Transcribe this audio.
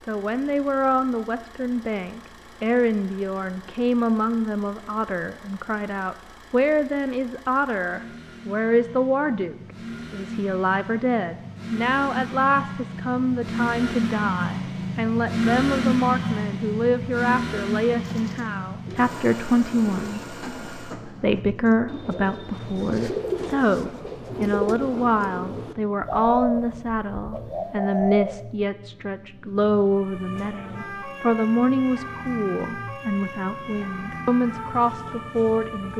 So when they were on the western bank, Arinbjorn came among them of Otter, and cried out, "Where then is Otter? Where is the Warduke? Is he alive or dead? Now at last has come the time to die, and let them of the Markmen who live hereafter lay us in how." Chapter 21. They bicker about the ford. So, in a little while, they were all in the saddle, and the mist yet stretched low over the meadow, for the morning was cool and without wind. Romans crossed the ford in good